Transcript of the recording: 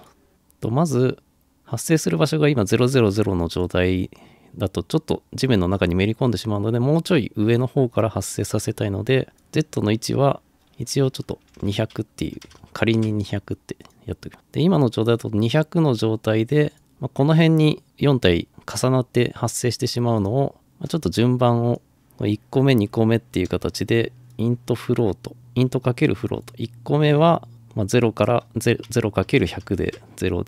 まず発生する場所が今000の状態だとちょっと地面の中にめり込んでしまうので、もうちょい上の方から発生させたいので Z の位置は一応ちょっと200っていう、仮に200ってやっておく。で今の状態だと200の状態で、この辺に4体重なって発生してしまうのをちょっと順番を1個目2個目っていう形でイントフロート、イント×フロート、1個目は0から 0×100 で0